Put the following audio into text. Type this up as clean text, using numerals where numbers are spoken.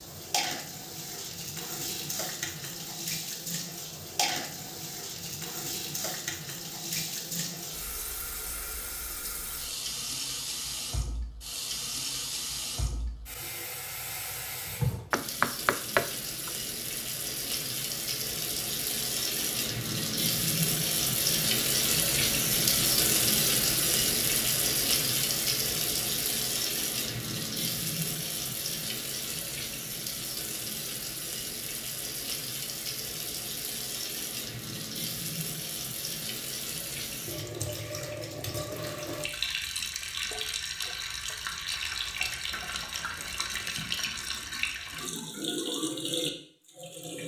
(no speech)